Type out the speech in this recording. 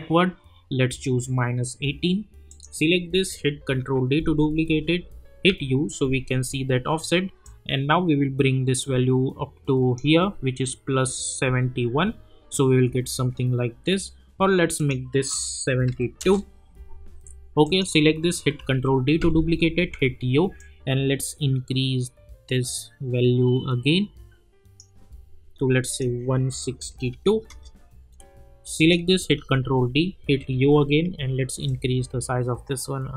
backward, let's choose -18. Select this, hit Ctrl D to duplicate it, hit U so we can see that offset, and now we will bring this value up to here, which is +71. So we will get something like this, or let's make this 72. Okay, select this, hit Ctrl D to duplicate it, hit U, and let's increase this value again to, let's say, 162. Select this, hit Ctrl D, hit U again, and let's increase the size of this one